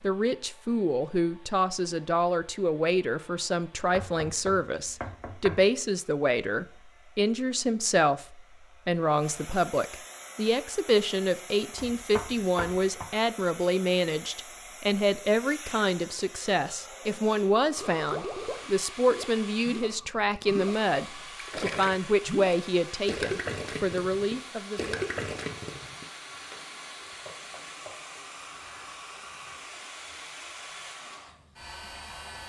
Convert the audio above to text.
The rich fool who tosses $1 to a waiter for some trifling service, debases the waiter, injures himself, and wrongs the public. The exhibition of 1851 was admirably managed and had every kind of success. If one was found, the sportsman viewed his track in the mud to find which way he had taken for the relief of the...